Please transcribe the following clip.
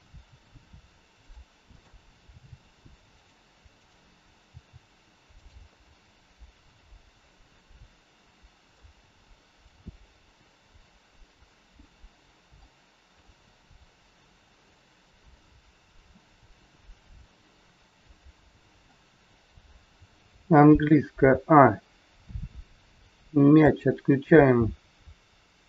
Английская А. Мяч отключаем.